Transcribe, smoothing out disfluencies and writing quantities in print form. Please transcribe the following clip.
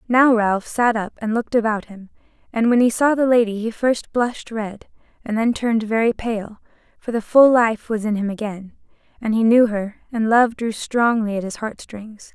Now Ralph sat up and looked about him, and when he saw the lady he first blushed red, and then turned very pale, for the full life was in him again, and he knew her, and love drew strongly at his heartstrings.